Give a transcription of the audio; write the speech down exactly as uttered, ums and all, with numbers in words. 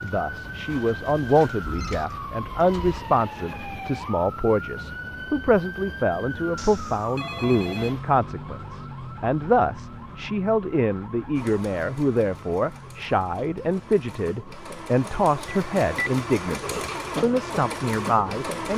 Thus, she was unwontedly deaf and unresponsive to small Porges, who presently fell into a profound gloom in consequence. And thus she held in the eager mare, who therefore shied and fidgeted and tossed her head indignantly. Luna stopped nearby and